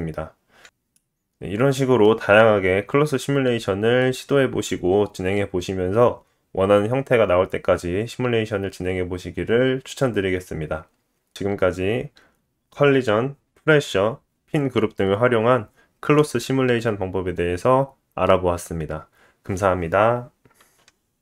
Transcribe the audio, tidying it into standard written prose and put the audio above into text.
됩니다. 네, 이런 식으로 다양하게 클로스 시뮬레이션을 시도해 보시고 진행해 보시면서 원하는 형태가 나올 때까지 시뮬레이션을 진행해 보시기를 추천드리겠습니다. 지금까지 컬리전, 프레셔, 핀 그룹 등을 활용한 클로스 시뮬레이션 방법에 대해서 알아보았습니다. 감사합니다.